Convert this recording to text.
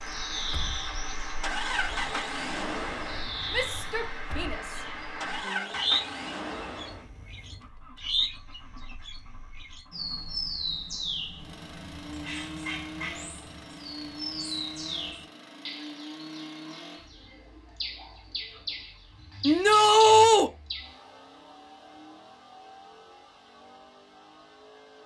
Mr. Penis. No!